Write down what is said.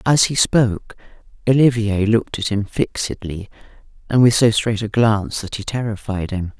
As he spoke, Olivier looked at him fixedly, and with so straight a glance that he terrified him.